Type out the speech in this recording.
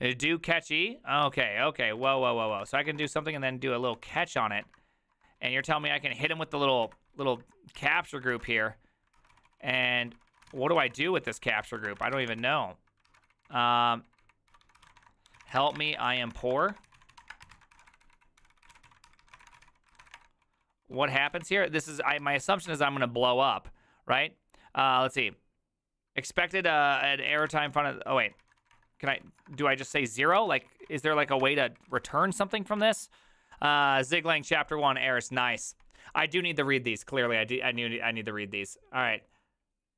Do catch E? Okay, okay. Whoa. So I can do something and then do a little catch on it. And you're telling me I can hit him with the little capture group here. And what do I do with this capture group? I don't even know. Help me, I am poor. What happens here? This is my assumption is I'm going to blow up, right? Let's see. Expected an error time in front of. Oh wait, do I just say 0? Like, is there like a way to return something from this? Ziglang Chapter 1 errors. Nice. I do need to read these. Clearly, I need to read these. All right.